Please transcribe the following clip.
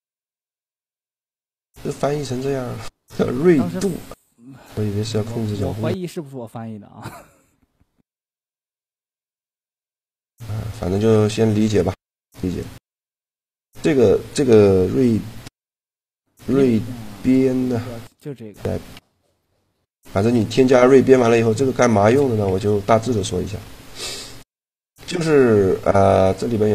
这翻译成这样，叫锐度，我以为是要控制脚步。我怀疑是不是我翻译的啊？反正就先理解吧，理解。这个锐边呢，就这个。反正你添加锐边完了以后，这个干嘛用的呢？我就大致的说一下，就是这里边有。